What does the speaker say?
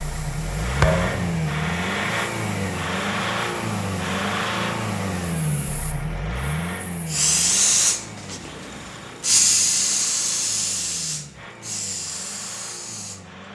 (no speech)